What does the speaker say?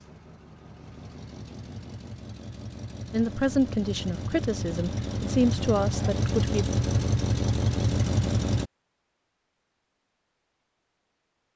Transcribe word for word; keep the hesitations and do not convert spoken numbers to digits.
In the present condition of criticism, it seems to us that it would be